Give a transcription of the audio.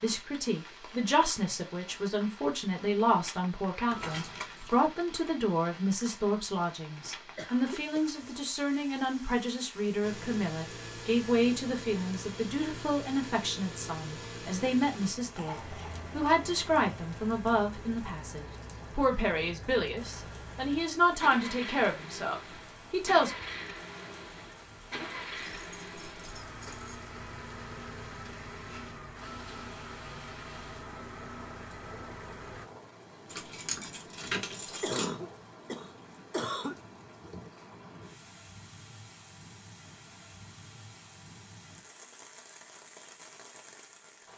This critique, the justness of which was unfortunately lost on poor Catherine, brought them to the door of Mrs. Thorpe's lodgings; and the feelings of the discerning and unprejudiced reader of Camilla gave way to the feelings of the dutiful and affectionate son, as they met Mrs. Thorpe, who had descried them from above in the passage. "Poor Perry is bilious, and he has not time to take care of himself. He tells me."